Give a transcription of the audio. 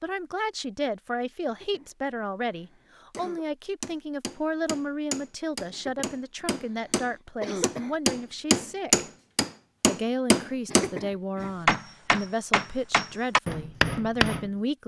But I'm glad she did, for I feel heaps better already. Only I keep thinking of poor little Maria Matilda shut up in the trunk in that dark place and wondering if she's sick. The gale increased as the day wore on, and the vessel pitched dreadfully. Her mother had been weakly